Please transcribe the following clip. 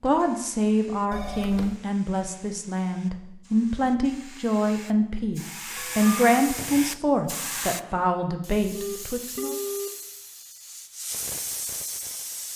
God save our King, and bless this land in plenty, joy, and peace, and grant henceforth that foul debate 'twixt